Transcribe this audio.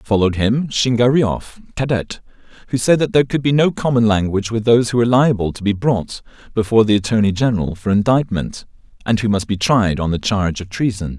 Followed him Shingaryov, cadet, who said that there could be no common language with those who were liable to be brought before the Attorney General for indictment, and who must be tried on the charge of treason.